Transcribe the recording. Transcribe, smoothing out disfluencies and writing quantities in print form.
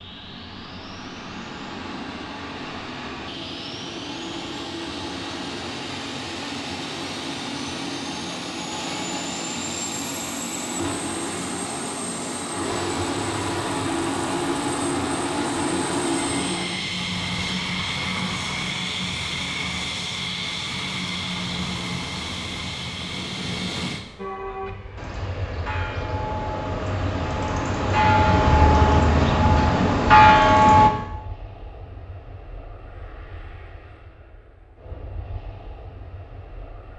(no speech)